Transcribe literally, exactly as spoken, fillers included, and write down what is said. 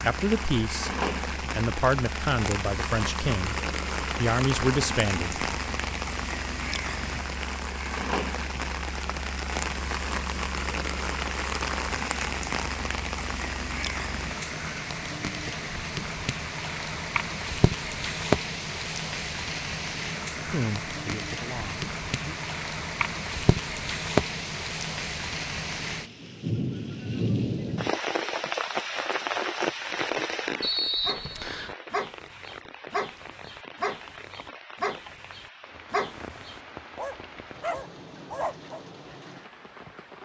After the peace and the pardon of Condé by the French king, the armies were disbanded. Boom. Maybe it took long.